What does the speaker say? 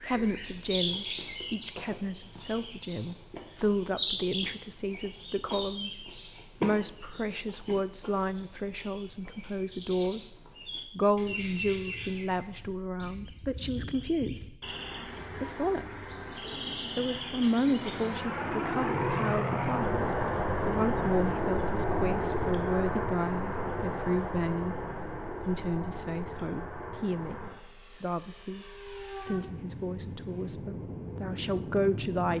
Cabinets of gems, each cabinet itself a gem, filled up with the intricacies of the columns. The most precious woods line the thresholds and compose the doors. Gold and jewels seemed lavished all around. But she was confused, astonished. There was some moments before she could recover the power of reply. So once more he felt his quest for a worthy bride had proved vain, and turned his face home. "Hear me," said Arbaces, sinking his voice into a whisper. "Thou shalt go to thy